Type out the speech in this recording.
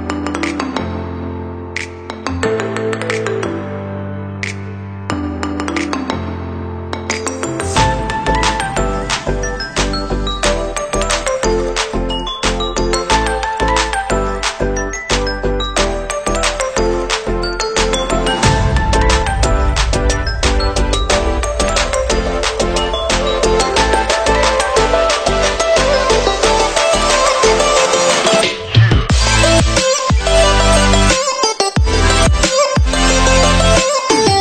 (no speech)